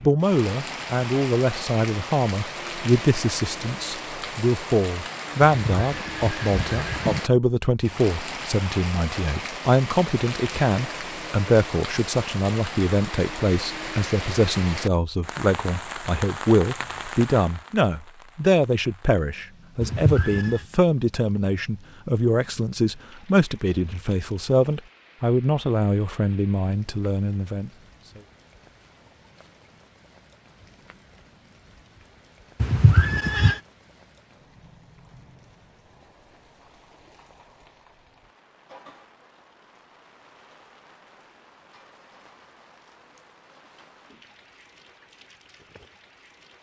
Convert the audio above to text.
Bormola and all the left side of the Farmer, with this assistance, will fall. Vanguard, off Malta, October the 24th, 1798. I am confident it can, and therefore, should such an unlucky event take place as their possessing themselves of Leghorn, I hope will, be done. No, there they should perish, has ever been the firm determination of your Excellency's most obedient and faithful servant. I would not allow your friendly mind to learn an event so...